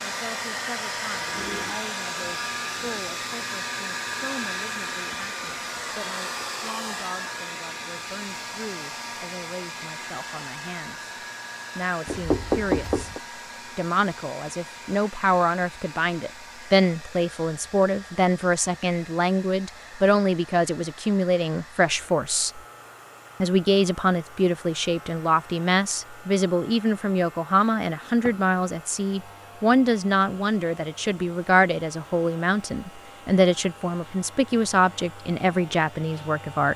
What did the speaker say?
I felt it several times, and the eyes of his full of hopelessness, so malignantly active that my long dog-skin gloves were burned through as I raised myself on my hands. Now it seemed curious, demonical, as if no power on earth could bind it. Then playful and sportive, then for a second languid, but only because it was accumulating fresh force. As we gaze upon its beautifully shaped and lofty mass, visible even from Yokohama and 100 miles at sea, one does not wonder that it should be regarded as a holy mountain, and that it should form a conspicuous object in every Japanese work of art.